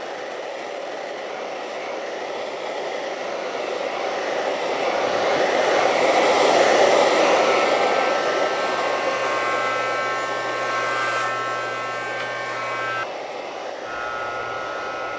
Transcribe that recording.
(no speech)